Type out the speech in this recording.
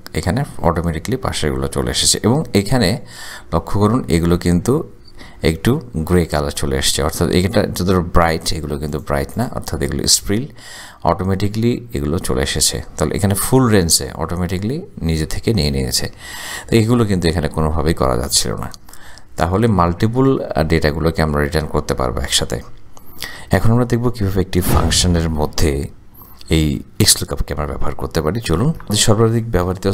এখানে অটোমেটিকলি পাশেরগুলো চলে এসেছে এবং এখানে লক্ষ্য করুন এগুলো কিন্তু একটু গ্রে কালার চলে এসেছে, অর্থাৎ এটা যত ব্রাইট এগুলো কিন্তু ব্রাইট না, অর্থাৎ এগুলো স্প্রিল অটোমেটিকলি এগুলো চলে এসেছে। তাহলে এখানে ফুল রেঞ্জে অটোমেটিকলি নিজে থেকে নিয়ে নিয়েছে। তো এগুলো কিন্তু এখানে কোনোভাবেই করা যাচ্ছিল না। তাহলে মাল্টিপল ডেটাগুলোকে আমরা রিটার্ন করতে পারবো একসাথে। এখন আমরা দেখব কীভাবে একটি ফাংশনের মধ্যে এই এক্সলুকআপকে আমরা ব্যবহার করতে পারি। চলুন, সর্বাধিক ব্যবহৃত